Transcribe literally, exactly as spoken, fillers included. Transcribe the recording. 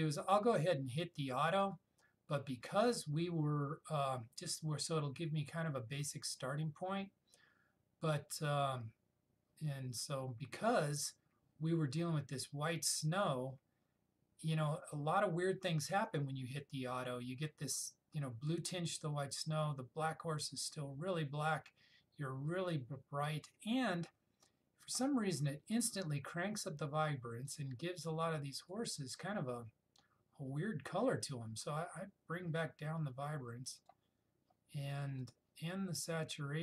is I'll go ahead and hit the auto, but because we were uh, just were so it'll give me kind of a basic starting point, but um, and so because we were dealing with this white snow, you know, a lot of weird things happen when you hit the auto. You get this, you know, blue tinge to the white snow. The black horse is still really black. You're really bright, and for some reason it instantly cranks up the vibrance and gives a lot of these horses kind of a, a weird color to them. So I, I bring back down the vibrance and and the saturation.